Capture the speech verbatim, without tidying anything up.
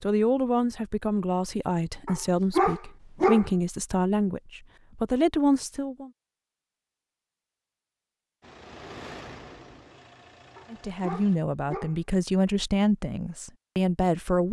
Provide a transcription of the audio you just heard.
so the older ones have become glassy-eyed and seldom speak. Winking is the star language, but the little ones still want to have you know about them because you understand things. Stay in bed for a week.